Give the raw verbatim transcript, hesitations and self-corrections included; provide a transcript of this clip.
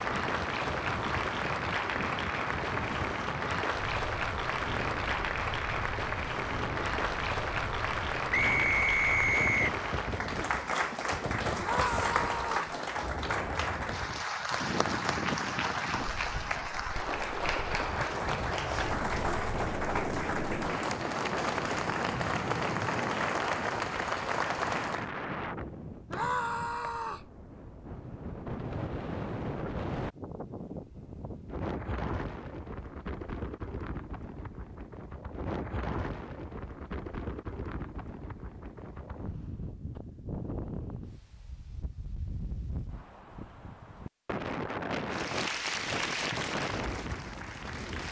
(no speech)